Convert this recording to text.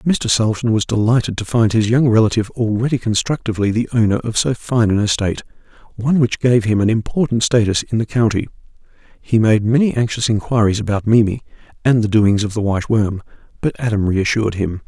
Mr. Sultan was delighted to find his young relative already constructively the owner of so fine an estate, one which gave him an important status in the county. He made many anxious inquiries about Mimi and the doings of the White Worm, but Adam reassured him.